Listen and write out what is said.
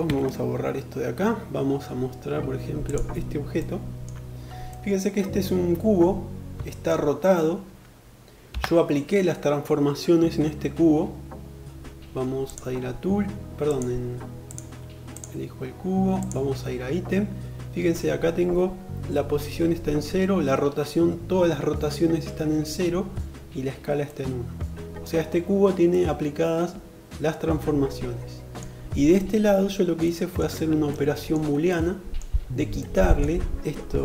Vamos a borrar esto de acá. Vamos a mostrar, por ejemplo, este objeto. Fíjense que este es un cubo, está rotado. Yo apliqué las transformaciones en este cubo. Vamos a ir a Tool, elijo el cubo, vamos a ir a Ítem. Fíjense, acá tengo la posición está en 0, la rotación, todas las rotaciones están en 0 y la escala está en 1. O sea, este cubo tiene aplicadas las transformaciones. Y de este lado yo lo que hice fue hacer una operación booleana de quitarle esto